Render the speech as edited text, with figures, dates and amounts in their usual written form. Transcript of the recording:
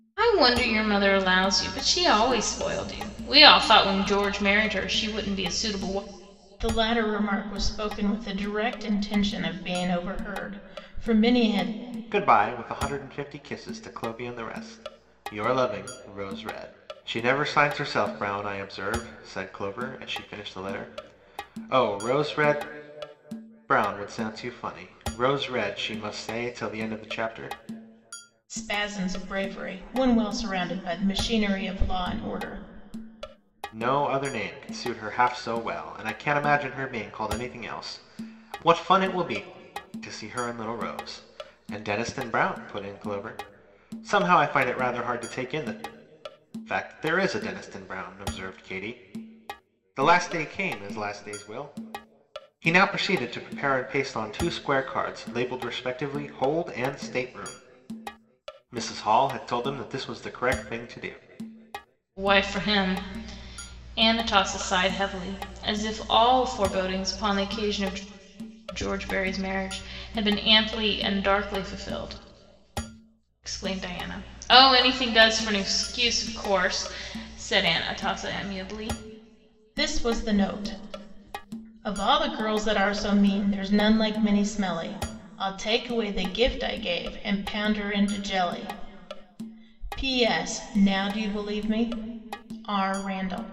I wonder your mother allows you, but she always spoiled you. We all thought when George married her she wouldn't be a suitable wife." The latter remark was spoken with the direct intention of being overheard, for Minnie had "Goodbye, with 150 kisses to Clovy and the rest. Your loving, Rose Red." "She never signs herself, Brown, I observe," said Clover, as she finished the letter. "Oh, Rose Red Brown would sound too funny. Rose Red, she must say till the end of the chapter." Spasms of bravery, when well surrounded by the machinery of law and order. "No other name can suit her half so well, and I can't imagine her being called anything else. What fun it will be to see her and little Rose." "And Deniston Brown," put in Clover. "Somehow I find it rather hard to take in the fact that there is a Deniston Brown," observed Katy. "The last day came, as last days will." He now proceeded to prepare and paste on 2 square cards, labeled respectively Hold and Stateroom. Mrs. Hall had told them that this was the correct thing to do. "Wife for him." Anna tossed aside heavily, as if all forebodings upon the occasion of George Barry's marriage had been amply and darkly fulfilled. Exclaimed Diana. "Oh, anything does for an excuse, of course," said Aunt Atossa amiably. This was the note. "Of all the girls that are so mean, there's none like Minnie Smellie. I'll take away the gift I gave and pound her into jelly. P.S. Now do you believe me? R. Randall."